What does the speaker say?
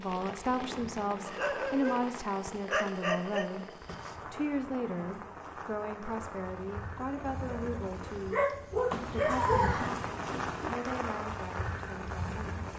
Ball established themselves in a modest house near Camberwell Road. 2 years later, growing prosperity brought about the removal to the Crescent House, where they now reside for 25 years.